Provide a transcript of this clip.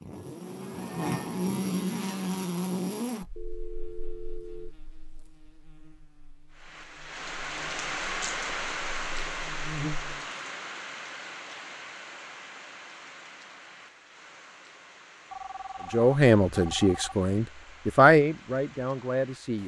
Joe Hamilton, she exclaimed. "If I ain't right down glad to see you."